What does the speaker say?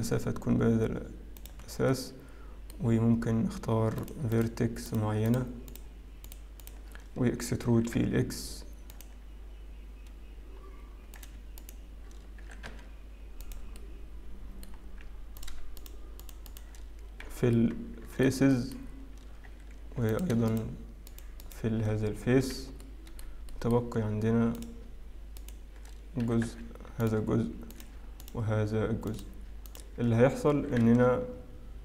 المسافة تكون بهذا الأساس، وممكن نختار فيرتكس معينة ويكسترود في الإكس، في الفيسز وأيضا في هذا الفيس. تبقى عندنا جزء، هذا الجزء وهذا الجزء. اللي هيحصل اننا